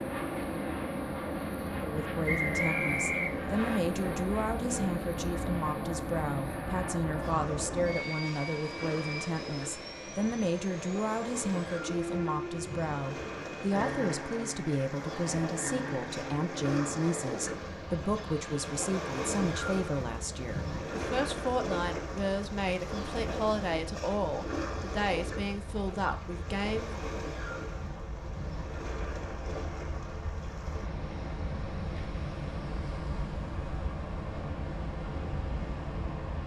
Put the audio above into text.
with grave intentness. Then the Major drew out his handkerchief and mopped his brow. Patsy and her father stared at one another with grave intentness. Then the Major drew out his handkerchief and mopped his brow. The author is pleased to be able to present a sequel to Aunt Jane's Nieces, the book which was received with so much favor last year. The first fortnight was made a complete holiday to all, the days being filled up with games,